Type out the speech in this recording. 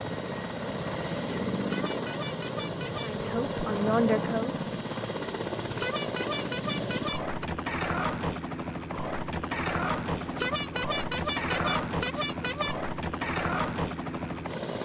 Hope on yonder coast.